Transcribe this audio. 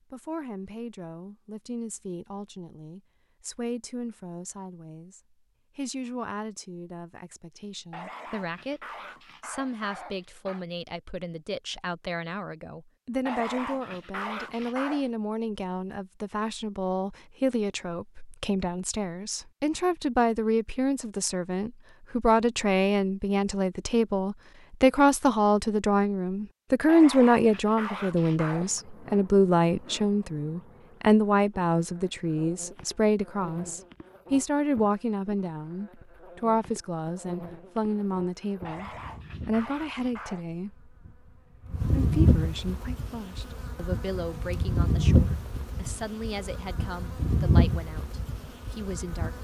Before him, Pedro, lifting his feet alternately, swayed to and fro sideways, his usual attitude of expectation. The racket? Some half-baked fulminate I put in the ditch out there an hour ago. Then a bedroom door opened, and a lady in a morning gown of the fashionable heliotrope came downstairs. Interrupted by the reappearance of the servant, who brought a tray and began to lay the table, they crossed the hall to the drawing room. The curtains were not yet drawn before the windows, and a blue light shone through, and the white boughs of the trees sprayed across. He started walking up and down, tore off his gloves and flung them on the table. And I've got a headache today. I'm feverish and quite flushed. Of a billow breaking on the shore. As suddenly as it had come, the light went out. He was in darkness.